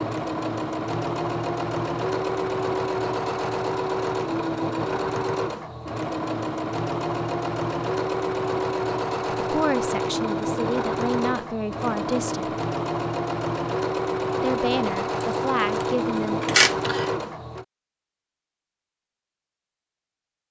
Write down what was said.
A section of the city that lay not very far distant. Their banner, the flag given them